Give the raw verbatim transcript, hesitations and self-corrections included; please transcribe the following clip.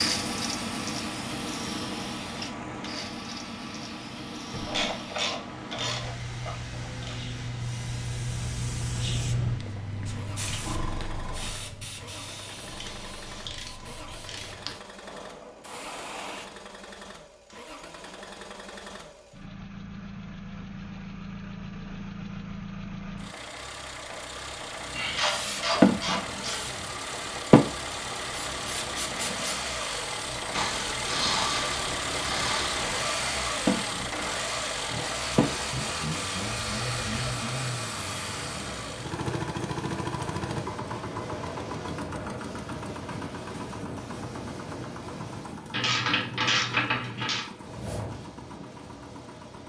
(no speech)